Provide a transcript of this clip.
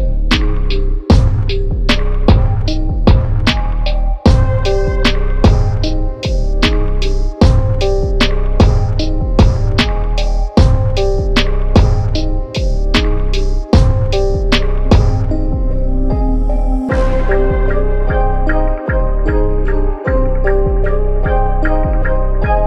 (no speech)